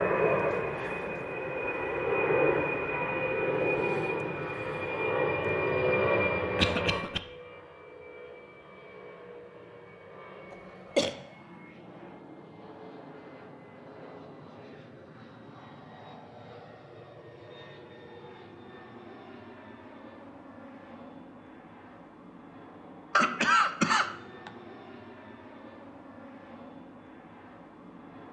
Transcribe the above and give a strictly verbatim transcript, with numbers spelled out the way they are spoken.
(no speech)